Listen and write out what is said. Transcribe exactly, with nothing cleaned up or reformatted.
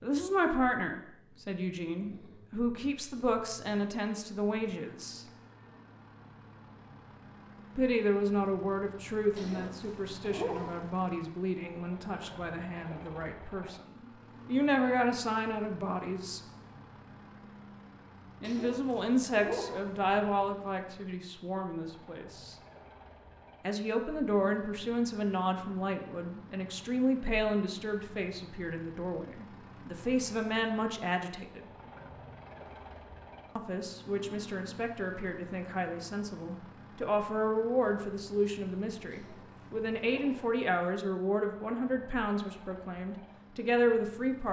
"This is my partner," said Eugene, "who keeps the books and attends to the wages." Pity there was not a word of truth in that superstition about bodies bleeding when touched by the hand of the right person. "You never got a sign out of bodies." Invisible insects of diabolical activity swarm in this place. As he opened the door in pursuance of a nod from Lightwood, an extremely pale and disturbed face appeared in the doorway. The face of a man much agitated. Office, which Mister Inspector appeared to think highly sensible, to offer a reward for the solution of the mystery. Within eight and forty hours, a reward of one hundred pounds was proclaimed, together with a free park